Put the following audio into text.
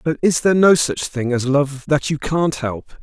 But is there no such thing as love that you can't help?